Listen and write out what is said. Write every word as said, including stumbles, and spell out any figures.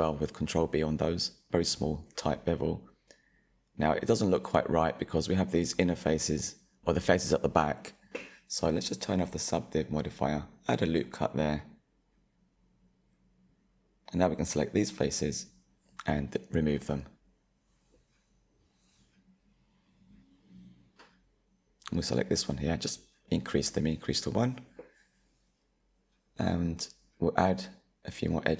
well with Control B on those, very small tight bevel. Now it doesn't look quite right because we have these inner faces, or the faces at the back. So let's just turn off the subdiv modifier, add a loop cut there. And now we can select these faces and remove them. And we'll select this one here, just increase them, increase to one. And we'll add a few more edges.